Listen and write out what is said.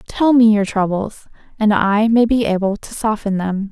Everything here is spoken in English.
Tell me your troubles, and I may be able to soften them.